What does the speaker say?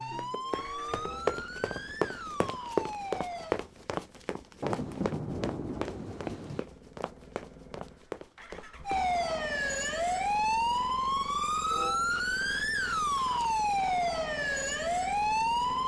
(no speech)